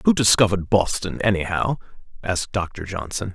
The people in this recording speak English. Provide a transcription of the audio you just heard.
"Who discovered Boston, anyhow?" asked Dr. Johnson.